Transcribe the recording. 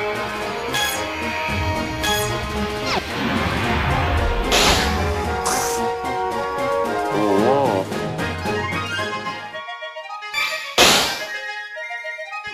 (no speech)